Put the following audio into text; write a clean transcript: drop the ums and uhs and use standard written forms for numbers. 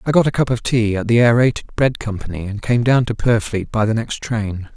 I got a cup of tea at the Aerated Bread Company and came down to Purfleet by the next train.